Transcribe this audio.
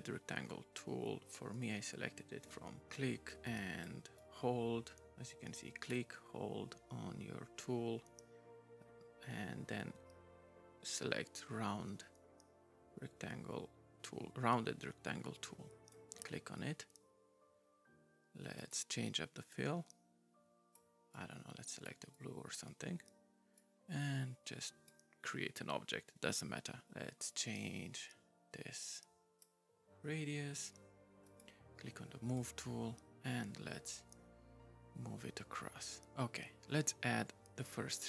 The rectangle tool, for me, I selected it from click and hold. As you can see, click, hold on your tool, and then select rounded rectangle tool. Click on it. Let's change up the fill. I don't know, let's select a blue or something and just create an object. It doesn't matter. Let's change this radius. Click on the move tool and let's move it across. Okay, let's add the first